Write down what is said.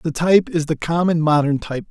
The type is the common modern type.